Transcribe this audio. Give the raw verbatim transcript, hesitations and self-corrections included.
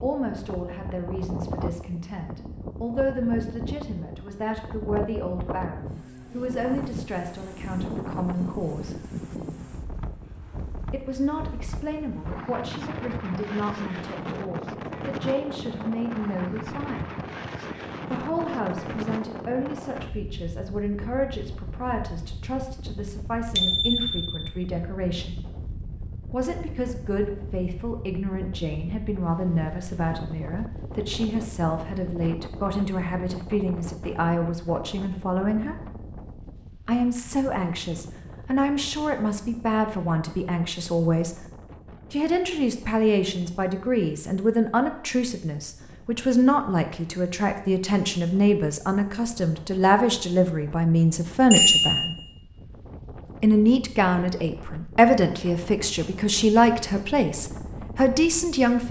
Almost all had their reasons for discontent, although the most legitimate was that of the worthy old Baron, who was only distressed on account of the common cause. It was not explainable that what she had written did not matter at all, that James should have made no reply. The whole house presented only such features as would encourage its proprietors to trust to the sufficing of infrequent redecoration. Was it because good, faithful, ignorant Jane had been rather nervous about Amira, that she herself had of late got into a habit of feeling as if the Ayah was watching and following her? "I am so anxious, and I am sure it must be bad for one to be anxious always." She had introduced palliations by degrees and with an unobtrusiveness which was not likely to attract the attention of neighbours unaccustomed to lavish delivery by means of furniture van. In a neat gown and apron, evidently a fixture because she liked her place, her decent young